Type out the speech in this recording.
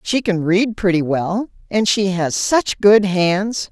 She can read pretty well, and she has such good hands.